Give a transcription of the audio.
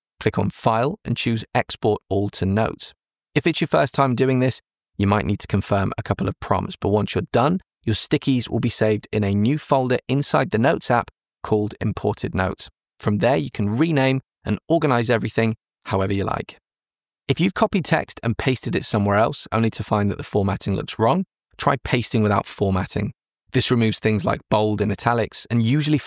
click on File and choose Export All to Notes. If it's your first time doing this, you might need to confirm a couple of prompts, but once you're done, your stickies will be saved in a new folder inside the Notes app called Imported Notes. From there, you can rename and organize everything however you like. If you've copied text and pasted it somewhere else, only to find that the formatting looks wrong, try pasting without formatting. This removes things like bold and italics and usually